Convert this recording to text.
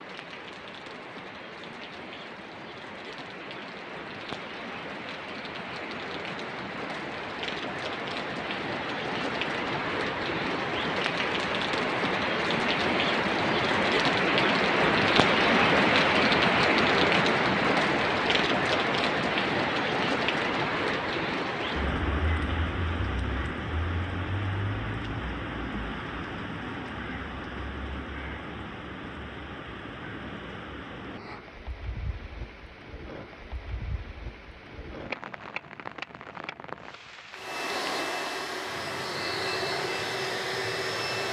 (no speech)